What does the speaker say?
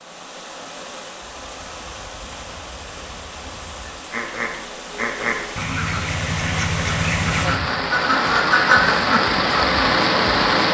(no speech)